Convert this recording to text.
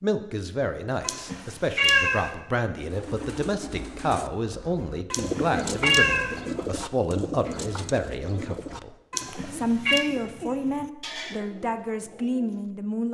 Milk is very nice, especially with a drop of brandy in it, but the domestic cow is only too glad to be rid of it. A swollen udder is very uncomfortable. Some 30 or 40 men, their daggers gleaming in the moonlight,